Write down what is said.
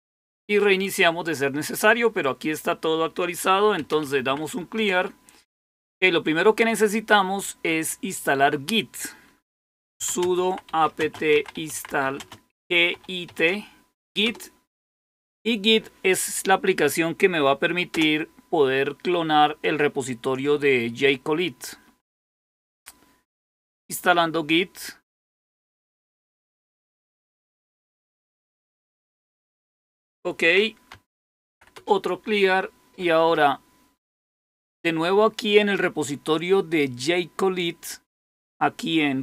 y reiniciamos de ser necesario, pero aquí está todo actualizado. Entonces damos un clear. Lo primero que necesitamos es instalar git. Sudo apt install git. Y git es la aplicación que me va a permitir poder clonar el repositorio de jcolit. Instalando git. Ok. Otro clear. Y ahora, de nuevo aquí en el repositorio de jcolit, aquí en